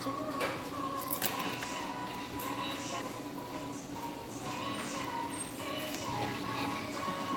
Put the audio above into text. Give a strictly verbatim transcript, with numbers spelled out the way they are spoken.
(no speech)